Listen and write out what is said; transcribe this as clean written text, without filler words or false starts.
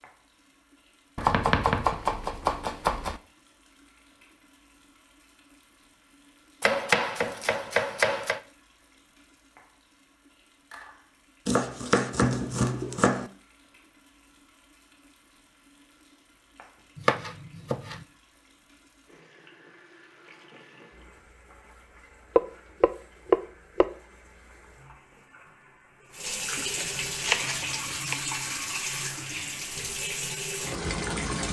(no speech)